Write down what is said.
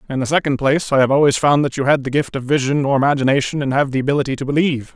In the second place, I have always found that you had the gift of vision or imagination and have the ability to believe.